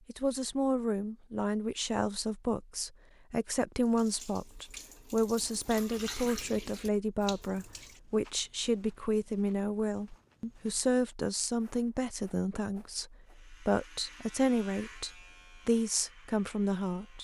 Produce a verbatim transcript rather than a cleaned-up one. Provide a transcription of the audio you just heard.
It was a small room lined with shelves of books, except in one spot, where was suspended a portrait of Lady Barbara, which she had bequeathed him in her will, who served us something better than thanks. But, at any rate, these come from the heart.